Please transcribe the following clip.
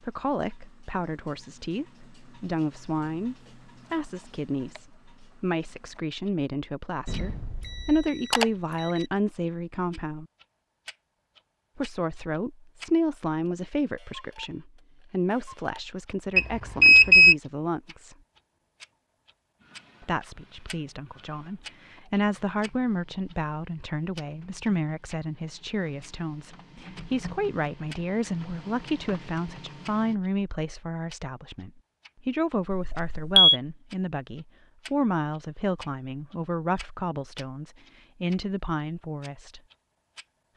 For colic, powdered horse's teeth, dung of swine, ass's kidneys, mice excretion made into a plaster, and other equally vile and unsavory compounds. For sore throat, snail slime was a favorite prescription, and mouse flesh was considered excellent for disease of the lungs. That speech pleased Uncle John, and as the hardware merchant bowed and turned away, Mr. Merrick said in his cheeriest tones, "He's quite right, my dears, and we're lucky to have found such a fine, roomy place for our establishment." He drove over with Arthur Weldon, in the buggy, 4 miles of hill climbing over rough cobblestones into the pine forest.